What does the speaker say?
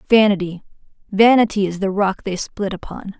Vanity. Vanity is the rock they split upon.